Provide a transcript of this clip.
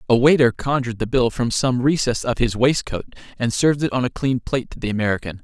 A waiter conjured the bill from some recess of his waistcoat and served it on a clean plate to the American.